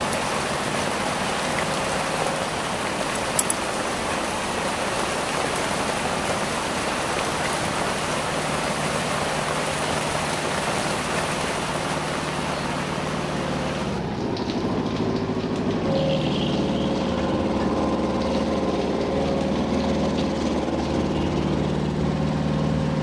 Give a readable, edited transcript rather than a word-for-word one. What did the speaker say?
(no speech)